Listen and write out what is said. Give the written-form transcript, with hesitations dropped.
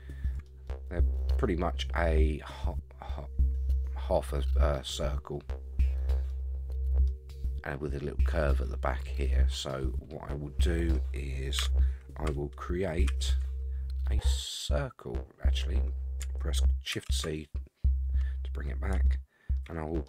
They're pretty much a half a circle, and with a little curve at the back here. So what I will do is I will create a circle. Actually, press Shift C to bring it back, and I will